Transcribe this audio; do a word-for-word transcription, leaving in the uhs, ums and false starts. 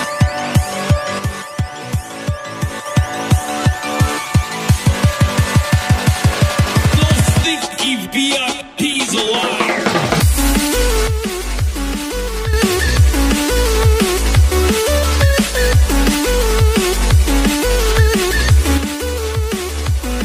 (no speech)